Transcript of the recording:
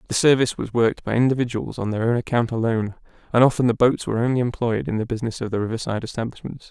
The service was worked by individuals on their own account alone, and often the boats were only employed in the business of the riverside establishments.